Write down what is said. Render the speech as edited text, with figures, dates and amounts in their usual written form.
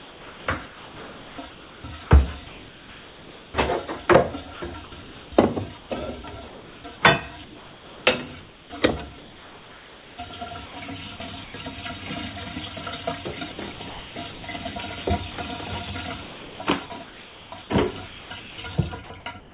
(no speech)